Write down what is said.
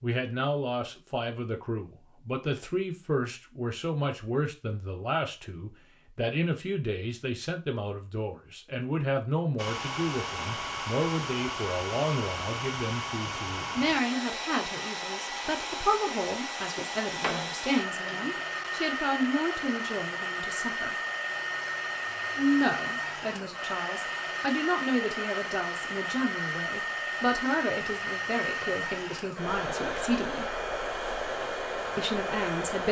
We had now lost 5 of the crew, but the 3 first were so much worse than the last 2 that in a few days they sent them out of doors, and would have no more to do with them, nor would they for a long while give them food to eat. Mary had had her evils, but upon the whole, as was evident from her stayings in them, she had found more to enjoy than to suffer. "No," admitted Charles, "I do not know that he ever does in a general way, but however it is a very clear thing that he admires you exceedingly." The recollection of Anne's had been